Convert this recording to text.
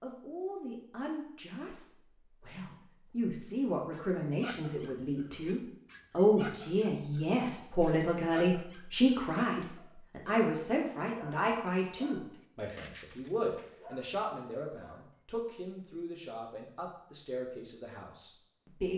of all the unjust, well, you see what recriminations it would lead to. Oh dear, yes, poor little girlie. She cried, and I was so frightened I cried too. My friend said he would, and the shopman thereupon took him through the shop and up the staircase of the house.